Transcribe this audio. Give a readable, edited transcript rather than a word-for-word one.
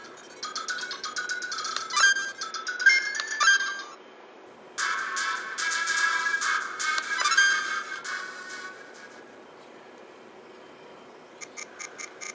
(no speech)